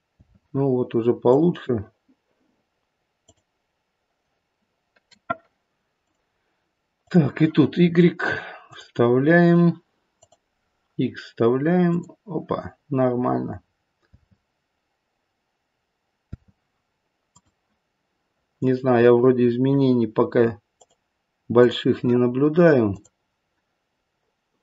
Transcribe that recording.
Ну вот уже получше. Так, и тут Y вставляем. X вставляем. Опа, нормально. Не знаю, я вроде изменений пока больших не наблюдаю.